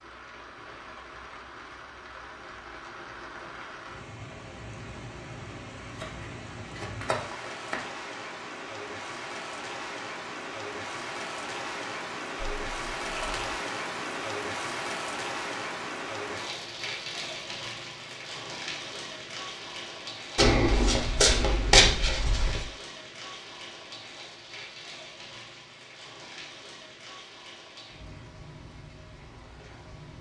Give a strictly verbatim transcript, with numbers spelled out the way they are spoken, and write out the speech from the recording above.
(no speech)